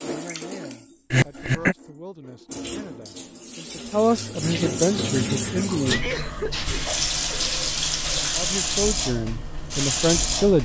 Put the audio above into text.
a young man, had traversed the wilderness of Canada and to tell us of his adventures with Indians, of his sojourn in the French villages